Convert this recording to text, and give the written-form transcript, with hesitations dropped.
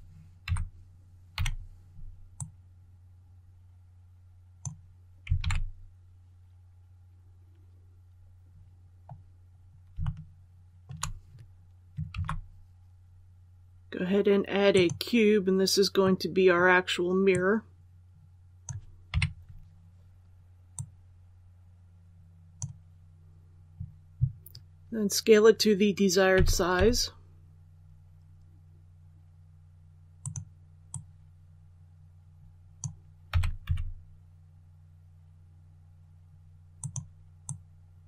Go ahead and add a cube, and this is going to be our actual mirror. Then scale it to the desired size.